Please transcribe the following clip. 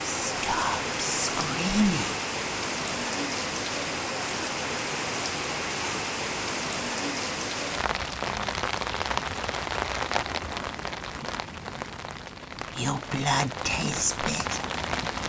Stop screaming. Your blood tastes bitter.